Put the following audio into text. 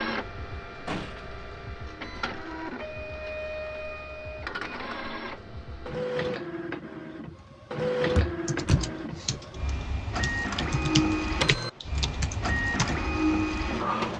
(no speech)